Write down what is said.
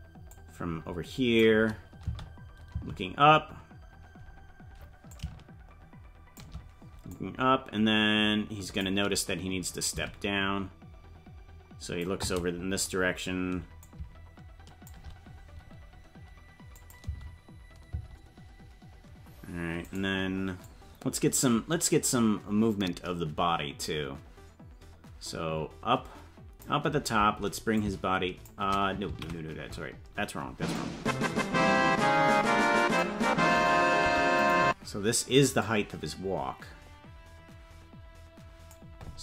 from over here, looking up, and then he's going to notice that he needs to step down. So he looks over in this direction. All right, and then let's get some movement of the body too. So up at the top, let's bring his body. No, that's right. That's wrong. So this is the height of his walk.